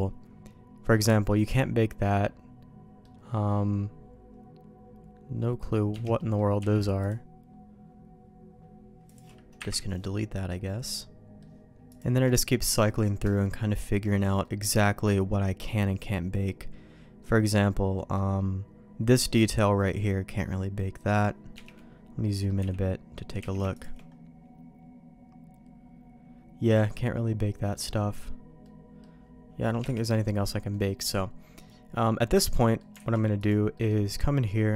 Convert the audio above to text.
For example, you can't bake that. No clue what in the world those are. Just gonna delete that, I guess. And then I just keep cycling through and kind of figuring out exactly what I can and can't bake. For example, this detail right here, can't really bake that. Let me zoom in a bit to take a look. Yeah, can't really bake that stuff. Yeah, I don't think there's anything else I can bake, so at this point, what I'm going to do is come in here